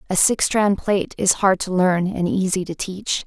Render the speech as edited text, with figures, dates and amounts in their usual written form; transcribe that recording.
A 6-strand plait is hard to learn and easy to teach.